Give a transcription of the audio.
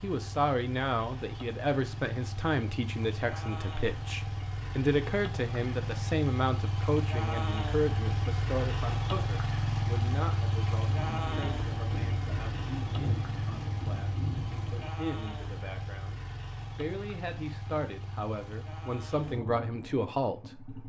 He was sorry now that he had ever spent his time teaching the Texan to pitch, and it occurred to him that the same amount of coaching and encouragement bestowed upon Hooker would not have resulted in the training of a man to outdo him on the flat, put him into the background. Barely had he started, however, when something brought him to a halt.